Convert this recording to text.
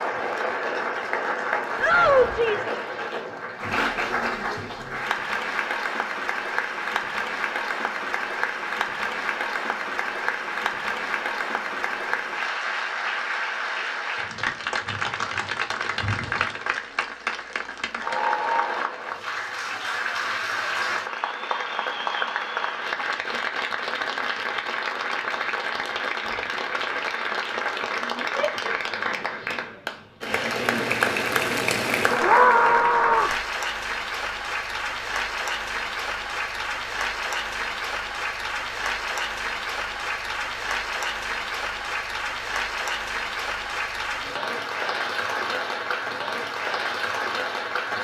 Oh, Jesus!